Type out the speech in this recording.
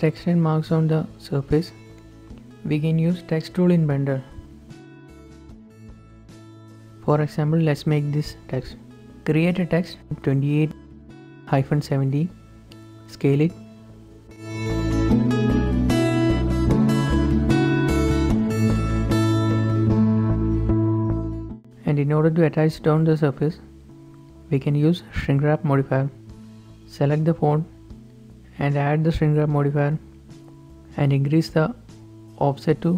text and marks on the surface. We can use text tool in Blender. For example, let's make this text. Create a text 28-70, scale it. And in order to attach down the surface, we can use shrink wrap modifier. Select the font and add the shrink wrap modifier and increase the offset to